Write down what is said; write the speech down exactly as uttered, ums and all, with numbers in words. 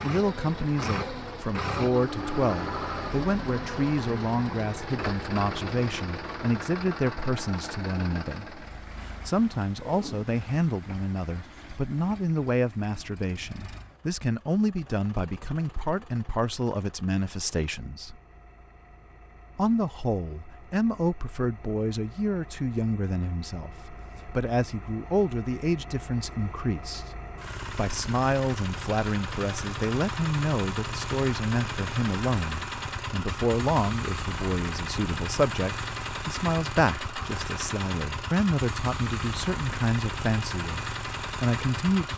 little companies of from four to twelve, they went where trees or long grass hid them from observation, and exhibited their persons to one another. Sometimes also they handled one another, but not in the way of masturbation. This can only be done by becoming part and parcel of its manifestations. On the whole, M O preferred boys a year or two younger than himself, but as he grew older the age difference increased. By smiles and flattering caresses they let him know that the stories are meant for him alone, and before long, if the boy is a suitable subject, he smiles back just as slyly. Grandmother taught me to do certain kinds of fancy work, and I continued to